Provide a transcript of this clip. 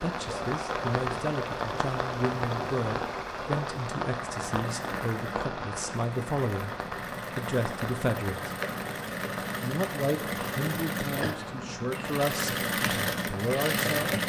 Duchesses the most delicate of young women in the world went into ecstasies over couplets like the following, addressed to the Federate. Not like 100 times too short for us to explore ourselves?